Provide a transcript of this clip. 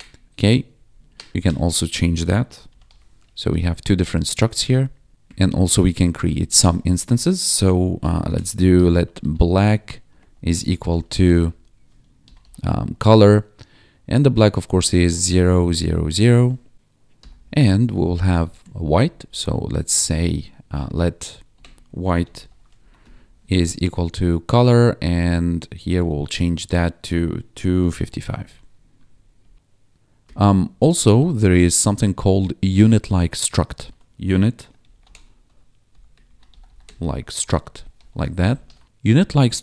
Okay, we can also change that. So we have two different structs here, and also we can create some instances. So let's do let black is equal to color, and the black of course is 0, 0, 0, and we'll have a white. So let's say let white is equal to color, and here we'll change that to 255. Also, there is something called unit-like struct. Unit-like struct, like that. Unit-like